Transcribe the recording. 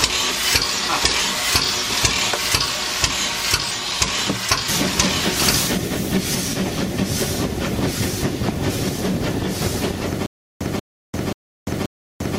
(no speech)